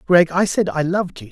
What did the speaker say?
Greg, I said I loved you.